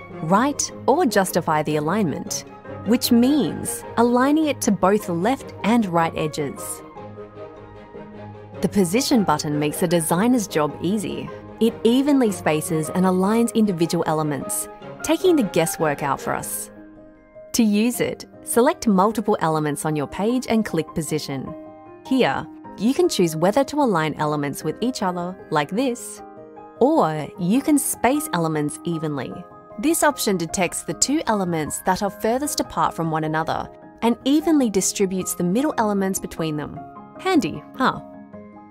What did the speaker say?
Write or justify the alignment, which means aligning it to both left and right edges. The Position button makes the designer's job easy. It evenly spaces and aligns individual elements, taking the guesswork out for us. To use it, select multiple elements on your page and click Position. Here, you can choose whether to align elements with each other, like this, or you can space elements evenly. This option detects the two elements that are furthest apart from one another and evenly distributes the middle elements between them. Handy, huh?